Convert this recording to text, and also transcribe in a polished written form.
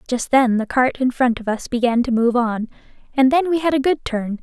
Just then the cart in front of us began to move on, and then we had a good turn,